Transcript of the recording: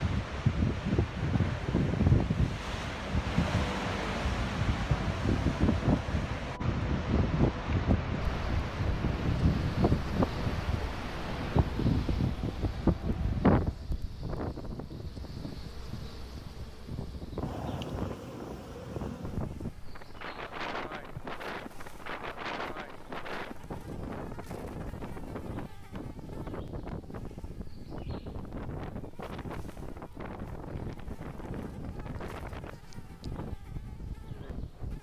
(no speech)